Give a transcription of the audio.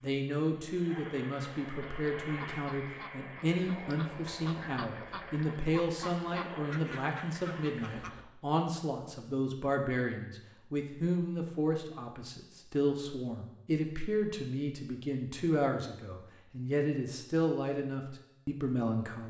They know, too, that they must be prepared to encounter at any unforeseen hour, in the pale sunlight or in the blackness of midnight, onslaughts of those barbarians with whom the forest opposite still swarm. It appeared to me to begin 2 hours ago, and yet it is still light enough to deeper melancholy.